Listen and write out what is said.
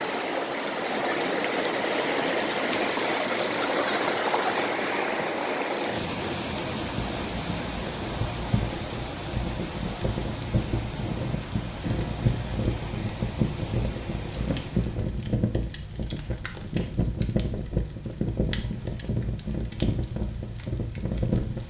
(no speech)